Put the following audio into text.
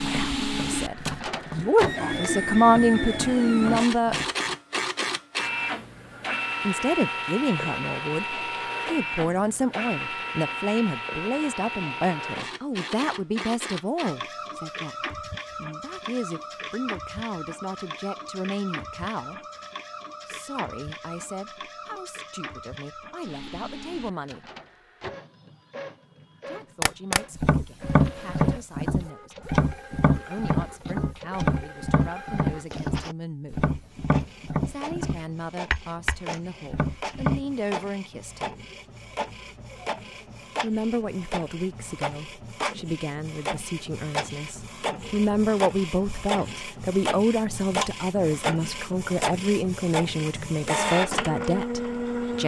he said. Your officer commanding platoon number... Instead of giving her more wood, he had poured on some oil, and the flame had blazed up and burnt him. Oh, that would be best of all, said Jack. That is, if Brindle Cow does not object to remaining a cow. Sorry, I said. How stupid of me. I left out the table money. Jack thought she might speak again, patted her sides and nose. The only answer Brindle Cow made was to rub her nose against him and moo. Sally's grandmother passed her in the hall and leaned over and kissed her. Remember what you felt weeks ago, she began with beseeching earnestness. Remember what we both felt, that we owed ourselves to others and must conquer every inclination which could make us false to that debt.